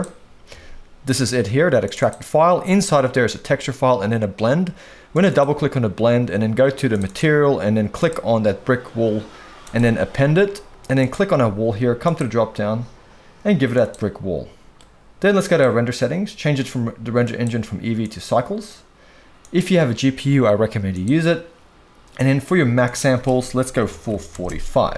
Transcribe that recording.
This is it here, that extracted file. Inside of there is a texture file and then a blend. We're going to double click on the blend and then go to the material and then click on that brick wall and then append it. And then click on our wall here, come to the drop down and give it that brick wall. Then let's go to our render settings, change it from the render engine from Eevee to Cycles. If you have a GPU, I recommend you use it. And then for your max samples, let's go 445.